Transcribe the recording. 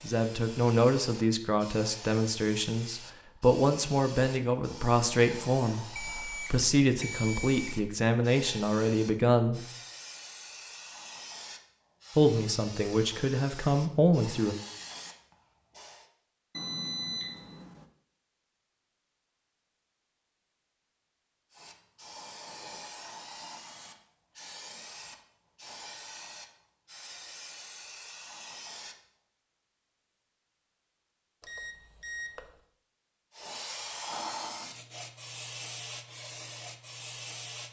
Zeb took no notice of these grotesque demonstrations; but, once more bending over the prostrate form, proceeded to complete the examination already begun. Holding something which could have come only through